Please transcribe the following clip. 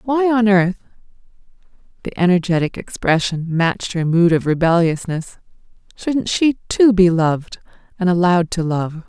Why on earth? The energetic expression matched her mood of rebelliousness. Shouldn't she too be loved and allowed to love?